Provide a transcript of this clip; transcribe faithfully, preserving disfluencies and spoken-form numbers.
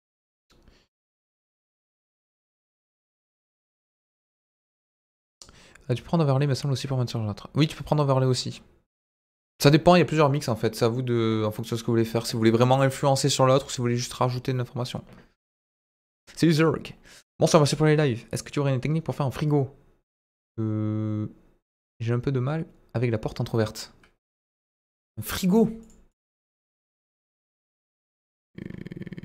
Ah, tu peux prendre overlay, mais semble aussi pour mettre sur l'autre. Oui, tu peux prendre overlay aussi. Ça dépend, il y a plusieurs mix en fait. C'est à vous de, en fonction de ce que vous voulez faire. Si vous voulez vraiment influencer sur l'autre ou si vous voulez juste rajouter de l'information. Salut Zerg. Bonsoir, merci pour les lives. Est-ce que tu aurais une technique pour faire un frigo? euh... J'ai un peu de mal avec la porte entrouverte. Un frigo?